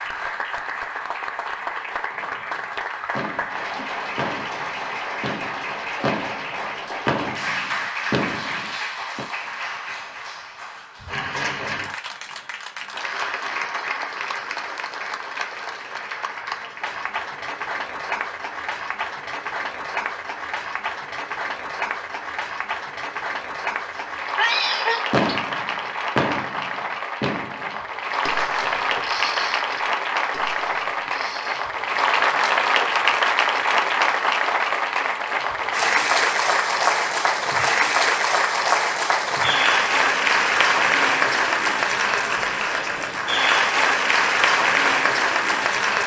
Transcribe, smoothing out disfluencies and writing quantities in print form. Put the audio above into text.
(no speech)